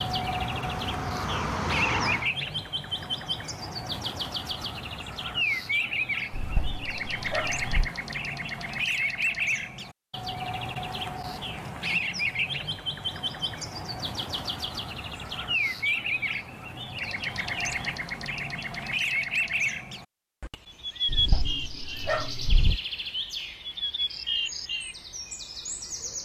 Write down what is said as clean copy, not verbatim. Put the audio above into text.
(no speech)